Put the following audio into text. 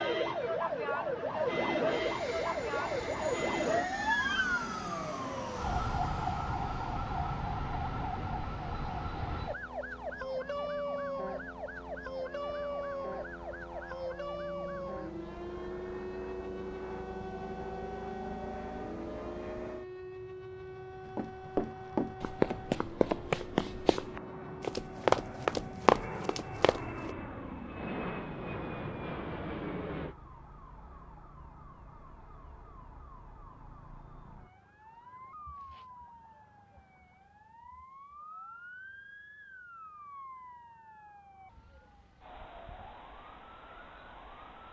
(no speech)